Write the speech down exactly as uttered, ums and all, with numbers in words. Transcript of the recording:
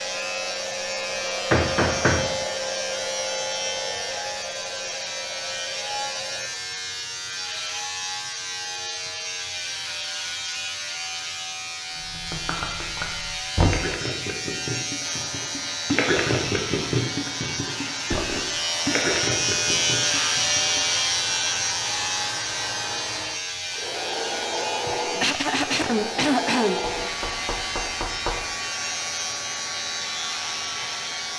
(no speech)